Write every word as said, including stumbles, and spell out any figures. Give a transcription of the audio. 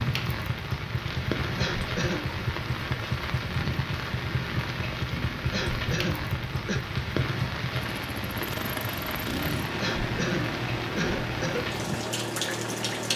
(no speech)